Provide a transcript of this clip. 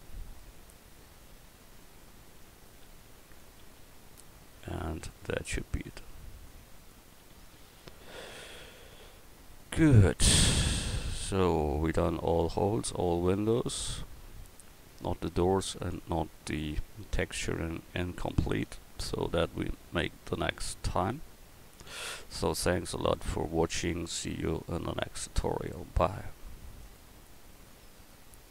And that should be it. Good. So we done all holes, all windows, not the doors and not the texture and incomplete, so that we make the next time. So thanks a lot for watching. See you in the next tutorial. Bye.